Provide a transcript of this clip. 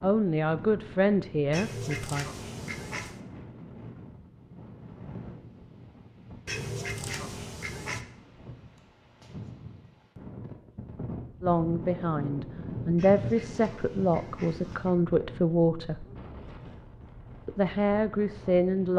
Only our good friend here, replied. Long behind, and every separate lock was a conduit for water. But the hair grew thin and long.